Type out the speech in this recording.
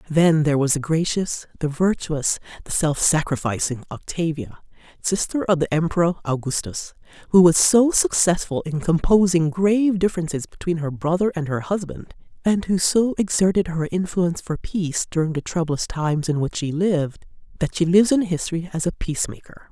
Then there was the gracious, the virtuous, the self-sacrificing Octavia, sister of the Emperor Augustus, who was so successful in composing grave differences between her brother and her husband, and who so exerted her influence for peace during the troublous times in which she lived, that she lives in history as a peacemaker.